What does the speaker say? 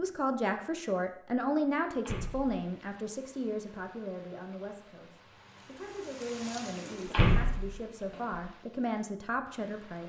It was called Jack for short, and only now takes its full name after 60 years of popularity on the west coast. Because it is little known in the east and has to be shipped so far, it commands the top cheddar price.